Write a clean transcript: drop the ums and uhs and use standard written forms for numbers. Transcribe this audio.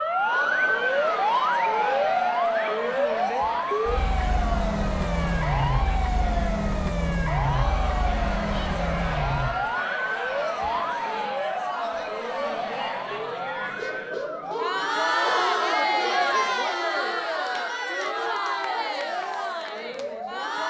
(no speech)